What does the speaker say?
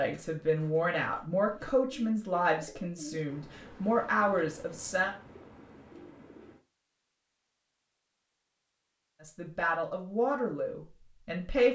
legs have been worn out, more coachmen's lives consumed, more hours of sun. The Battle of Waterloo, and pay